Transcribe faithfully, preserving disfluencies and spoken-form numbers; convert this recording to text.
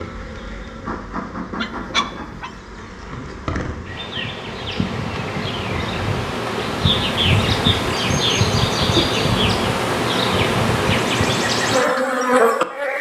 (no speech)